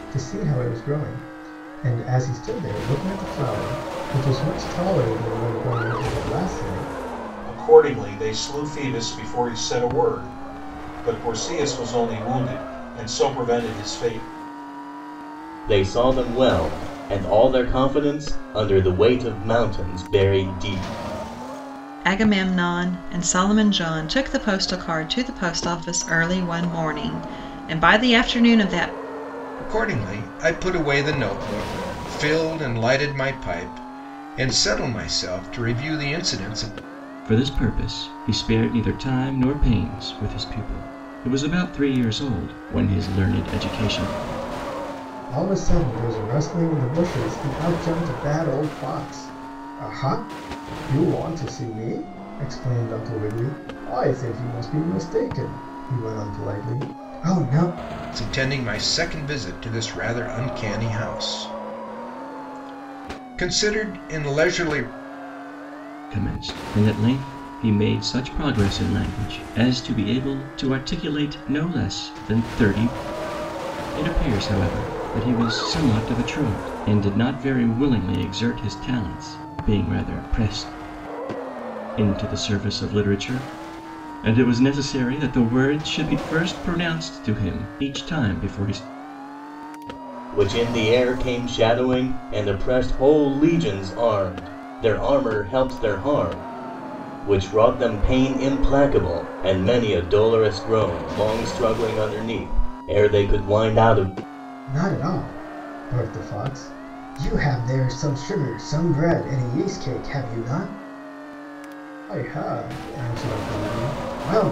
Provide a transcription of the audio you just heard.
to see how it was growing, and as he stood there looking at the flower, which was much taller than the one going over the last night, accordingly they slew Phoebus before he said a word, but Porcius was only wounded, and so prevented his fate. They saw them well, and all their confidence under the weight of mountains buried deep. Agamemnon and Solomon John took the postal card to the post office early one morning, and by the afternoon of that... Accordingly, I put away the notebook, filled and lighted my pipe, and settled myself to review the incidents. For this purpose, he spared neither time nor pains with his pupil, who was about 3 years old when his learned education. All of a sudden, there was a rustling in the bushes, and out jumped a bad old fox. "Aha! You want to see me?" exclaimed Uncle Wiggily. "I think you must be mistaken," he went on politely. "Oh, no." It's intending my second visit to this rather uncanny house. Considered in leisurely... commenced, and at length he made such progress in language as to be able to articulate no less than 30. It appears, however, that he was somewhat of a truant, and did not very willingly exert his talents, being rather pressed into the service of literature, and it was necessary that the words should be first pronounced to him each time before he... which in the air came shadowing, and oppressed whole legions armed. Their armor helped their harm, which wrought them pain implacable, and many a dolorous groan, long struggling underneath, ere they could wind out of... "Not at all," barked the fox. "You have there some sugar, some bread, and a yeast cake, have you not?" "I have," answered Uncle Wiggily. "Well,